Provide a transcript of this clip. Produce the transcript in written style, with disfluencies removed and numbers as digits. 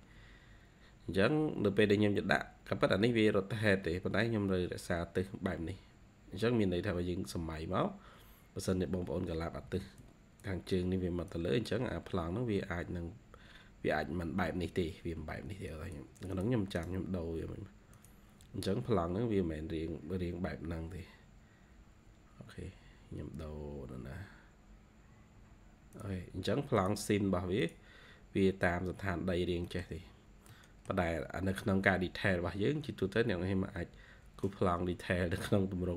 chẳng được về đây nhầm đã các bạn anh về rồi hè thì phần đấy nhầm rồi xa từ bài này chắc mình này theo dừng sầm mày máu và sân để bóng ổn cả là bạn từ càng trường nên về mặt lớn chẳng plan nó vì ảnh mình bài này thì vì bài này thì nó nhầm chạm nhầm đầu mình chẳng plan nó vì mình riêng bài năng thì ok nhầm đầu nữa nè chẳng plan xin bảo vì tam giật hạn đầy riêng chơi thì và đại anh được nâng cao detail và những chỉ tụi tới này mà ai cũng plan detail được nâng tụi